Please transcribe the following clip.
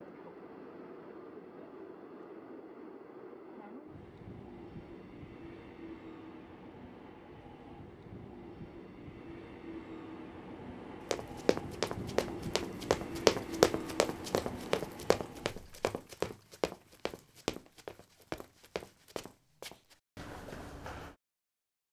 (no speech)